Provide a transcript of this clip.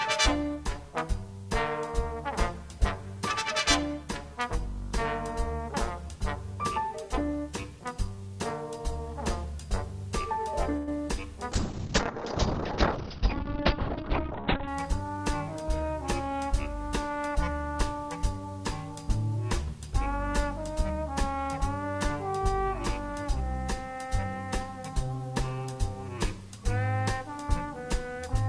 (no speech)